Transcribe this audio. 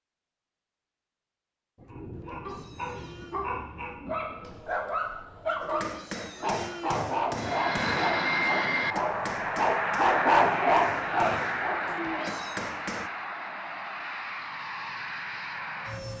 (no speech)